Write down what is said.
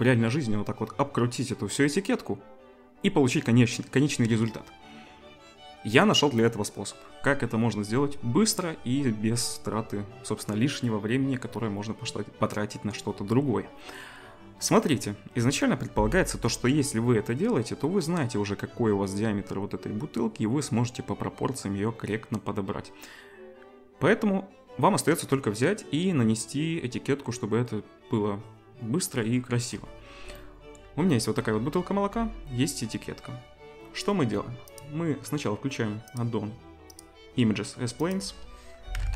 в реальной жизни вот так вот обкрутить эту всю этикетку и получить конечный результат. Я нашел для этого способ, как это можно сделать быстро и без траты, собственно, лишнего времени, которое можно потратить на что-то другое. Смотрите, изначально предполагается то, что если вы это делаете, то вы знаете уже, какой у вас диаметр вот этой бутылки, и вы сможете по пропорциям ее корректно подобрать. Поэтому вам остается только взять и нанести этикетку, чтобы это было быстро и красиво. У меня есть вот такая вот бутылка молока, есть этикетка. Что мы делаем? Мы сначала включаем аддон Images as Planes.